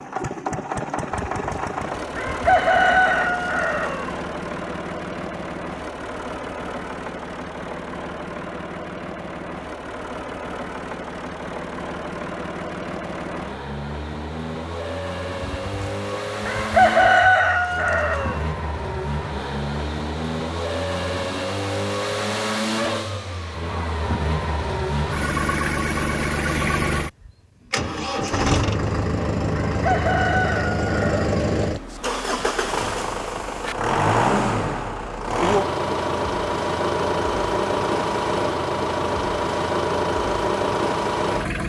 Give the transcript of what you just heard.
(no speech)